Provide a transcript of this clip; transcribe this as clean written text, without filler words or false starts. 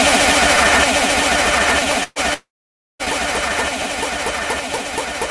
(no speech)